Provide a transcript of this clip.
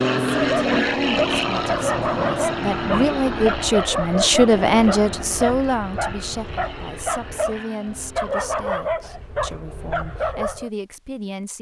That really good judgment should have ended so long to be shaped by subservience to the state, to reform as to the expediency